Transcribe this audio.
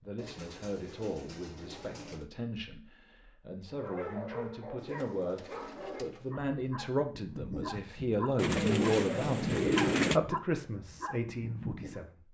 The listeners heard it all with respectful attention, and several of them tried to put in a word, but the man interrupted them as if he alone knew all about it. Up to Christmas, 1847.